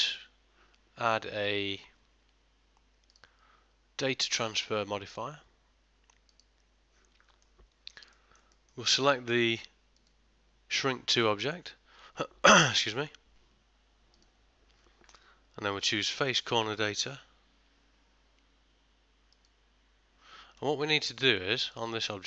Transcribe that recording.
add a data transfer modifier. We'll select the shrink to object, excuse me, and then we'll choose face corner data. And what we need to do is, on this object,